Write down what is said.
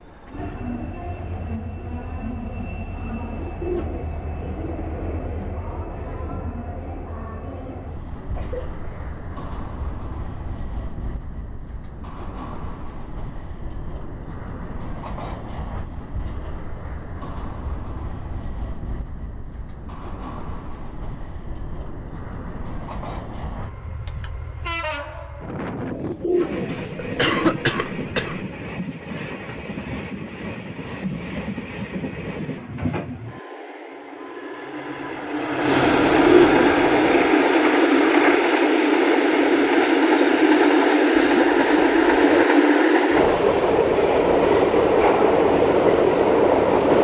(no speech)